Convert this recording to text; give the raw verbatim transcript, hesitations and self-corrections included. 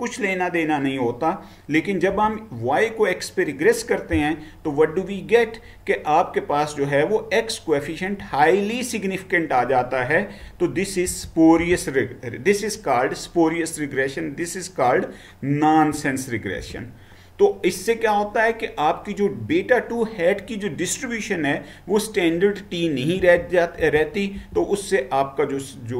कुछ लेना देना नहीं होता। लेकिन जब हम y को x पे रिग्रेस करते हैं तो व्हाट डू वी गेट कि आपके पास जो है वो x कोएफिशिएंट हाईली सिग्निफिकेंट आ जाता है। तो this is spurious, this is called spurious regression, this is called nonsense regression. तो इससे क्या होता है कि आपकी जो बीटा टू हैट की जो डिस्ट्रीब्यूशन है वो स्टैंडर्ड टी नहीं रह जाती रहती, तो उससे आपका जो जो